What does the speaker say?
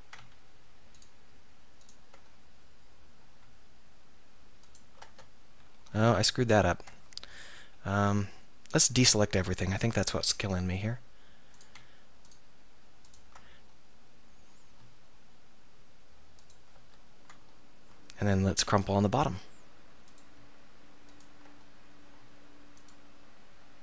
Oh, I screwed that up. Let's deselect everything. I think that's what's killing me here. And then let's crumple on the bottom.